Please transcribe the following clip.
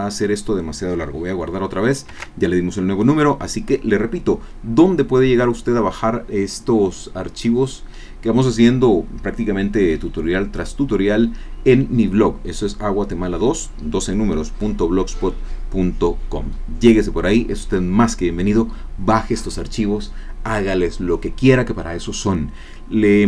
hacer esto demasiado largo. Voy a guardar otra vez, ya le dimos el nuevo número, así que le repito, ¿dónde puede llegar usted a bajar estos archivos que vamos haciendo prácticamente tutorial tras tutorial en mi blog? Eso es aguatemala2, 12 números.blogspot.com. Lléguese por ahí, es usted más que bienvenido, baje estos archivos, hágales lo que quiera, que para eso son.